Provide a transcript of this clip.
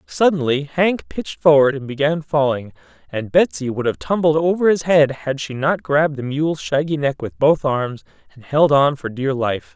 Suddenly, Hank pitched forward and began falling, and Betsy would have tumbled over his head had she not grabbed the mule's shaggy neck with both arms and held on for dear life.